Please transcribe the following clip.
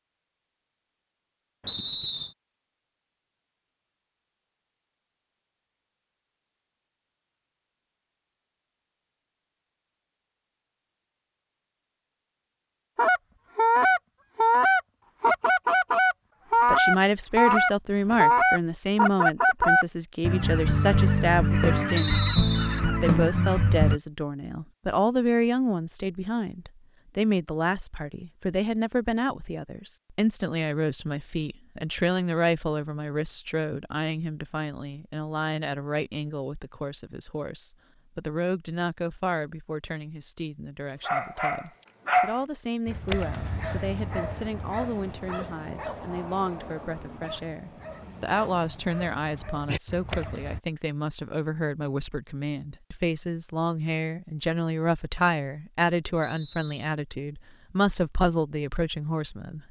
But she might have spared herself the remark, for in the same moment the princesses gave each other such a stab with their stings that they both fell dead as a doornail. But all the very young ones stayed behind. They made the last party, for they had never been out with the others. Instantly I rose to my feet, and trailing the rifle over my wrist strode, eyeing him defiantly, in a line at a right angle with the course of his horse. But the rogue did not go far before turning his steed in the direction of the tub. But all the same they flew out, for they had been sitting all the winter in the hive, and they longed for a breath of fresh air. The outlaws turned their eyes upon us so quickly I think they must have overheard my whispered command. Faces, long hair, and generally rough attire, added to our unfriendly attitude, must have puzzled the approaching horsemen.